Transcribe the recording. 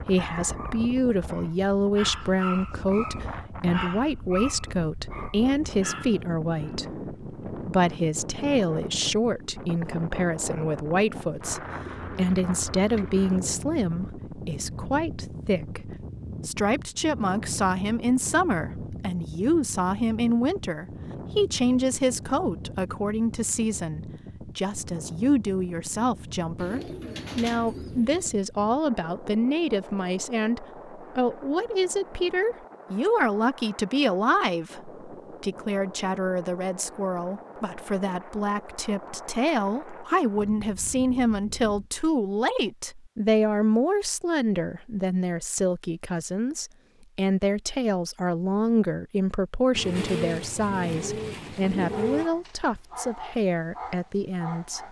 He has a beautiful yellowish-brown coat and white waistcoat, and his feet are white. But his tail is short in comparison with Whitefoot's, and instead of being slim, is quite thick. Striped Chipmunk saw him in summer, and you saw him in winter. He changes his coat according to season, just as you do yourself, Jumper. Now, this is all about the native mice and... what is it, Peter? You are lucky to be alive, declared Chatterer the Red Squirrel. But for that black-tipped tail, I wouldn't have seen him until too late. They are more slender than their silky cousins, and their tails are longer in proportion to their size and have little tufts of hair at the ends.